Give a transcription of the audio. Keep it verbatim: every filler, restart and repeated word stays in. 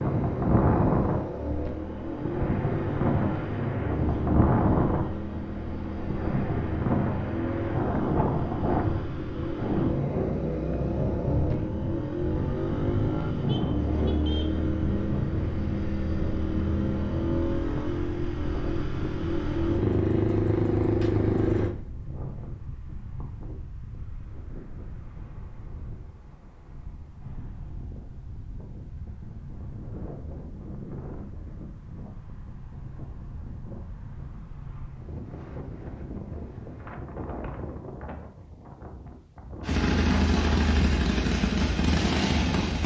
(no speech)